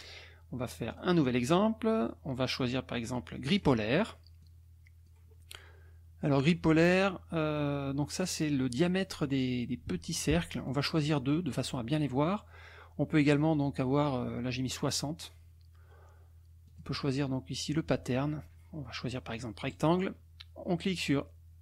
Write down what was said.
On va faire un nouvel exemple, on va choisir par exemple gris polaire. Alors gris polaire, donc ça c'est le diamètre des petits cercles, on va choisir 2 de façon à bien les voir. On peut également donc avoir, là j'ai mis 60, on peut choisir donc ici le pattern, on va choisir par exemple rectangle, on clique sur